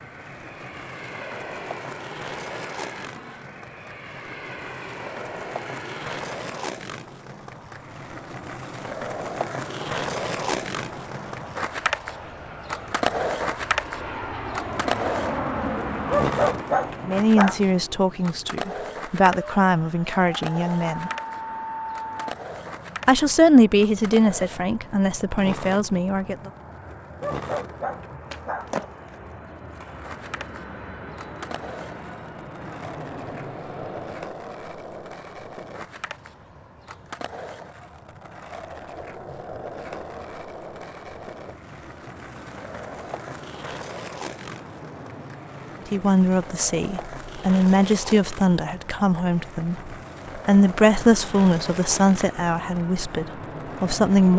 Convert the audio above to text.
Many and serious talkings to about the crime of encouraging young men. I shall certainly be here to dinner, said Frank, unless the pony fails me or I get lost. The wonder of the sea and the majesty of thunder had come home to them, and the breathless fullness of the sunset hour had whispered of something